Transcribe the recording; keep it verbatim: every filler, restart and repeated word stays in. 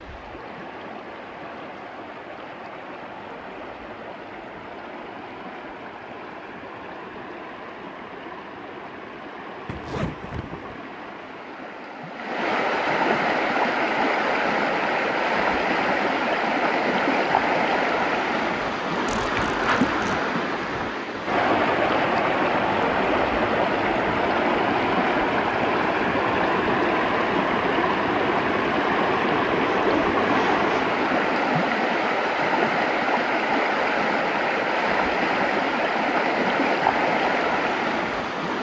(no speech)